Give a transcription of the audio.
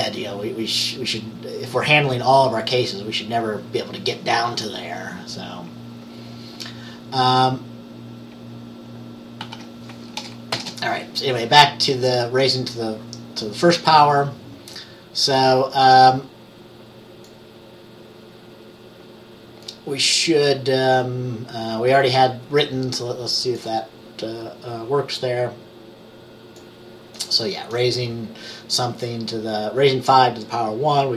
You know, we should, if we're handling all of our cases, we should never be able to get down to there. So, all right. So anyway, back to the raising to the first power. So we should. We already had written. So let's see if that works there. So yeah, raising something to the raising 5 to the power 1.